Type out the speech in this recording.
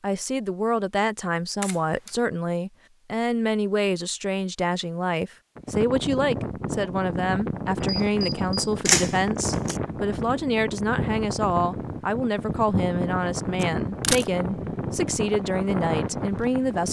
I see the world at that time somewhat, certainly, and in many ways a strange, dashing life. "Say what you like," said one of them, after hearing the counsel for the defense, "but if Laudonnière does not hang us all, I will never call him an honest man." Bacon succeeded during the night in bringing the vessel